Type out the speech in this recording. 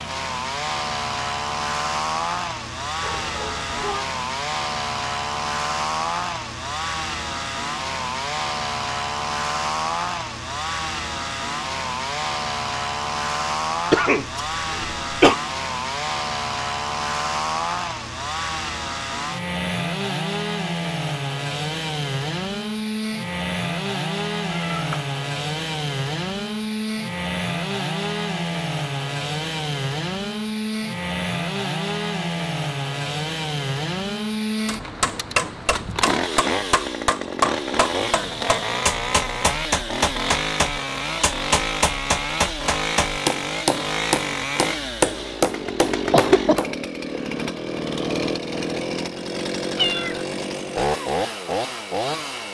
(no speech)